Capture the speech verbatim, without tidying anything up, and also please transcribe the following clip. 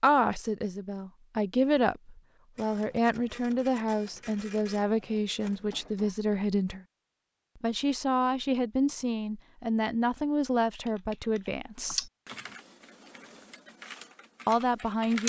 "Ah!" said Isobel, "I give it up," while her aunt returned to the house and to those avocations which the visitor had interrupted. But she saw she had been seen, and that nothing was left her but to advance. All that behind you